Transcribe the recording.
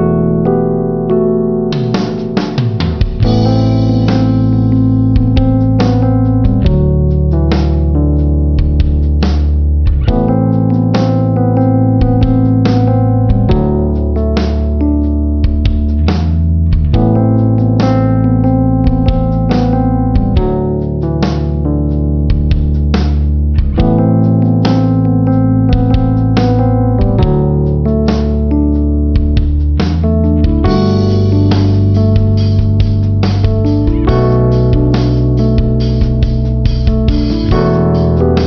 (no speech)